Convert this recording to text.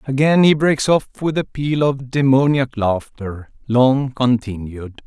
Again he breaks off with a peal of demoniac laughter, long continued.